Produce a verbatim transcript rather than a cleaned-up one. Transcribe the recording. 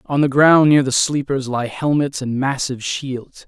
On the ground near the sleepers lie helmets and massive shields.